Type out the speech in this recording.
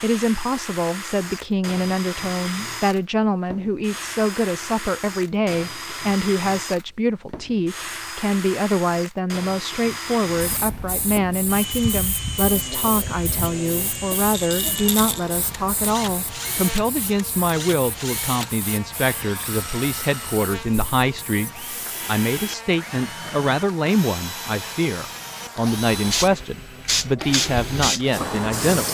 "It is impossible," said the King in an undertone, "that a gentleman who eats so good a supper every day, and who has such beautiful teeth, can be otherwise than the most straightforward, upright man in my kingdom. Let us talk, I tell you, or rather, do not let us talk at all." Compelled against my will to accompany the inspector to the police headquarters in the High Street, I made a statement, a rather lame one, I fear, on the night in question, but these have not yet been identified.